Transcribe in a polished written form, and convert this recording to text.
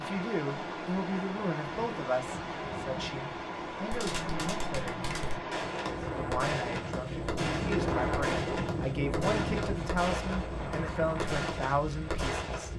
If you do, it will be the ruin of both of us, said she. I know it would be much better than the wine I had drunk. It confused my brain. I gave one kick to the talisman, and it fell into 1,000 pieces.